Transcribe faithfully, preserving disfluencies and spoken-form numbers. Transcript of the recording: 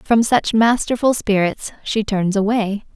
From such masterful spirits, she turns away.